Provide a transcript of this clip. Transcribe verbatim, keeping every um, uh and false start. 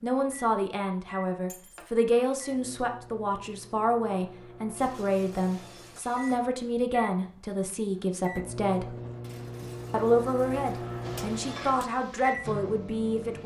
No one saw the end, however, for the gale soon swept the watchers far away and separated them, some never to meet again till the sea gives up its dead. Battle over her head, and she thought how dreadful it would be if it